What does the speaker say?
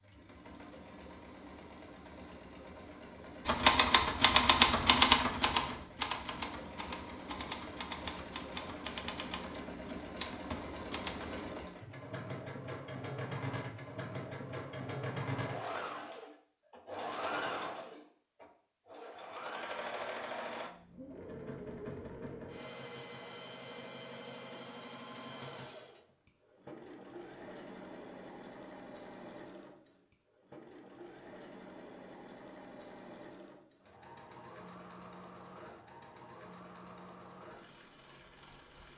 (no speech)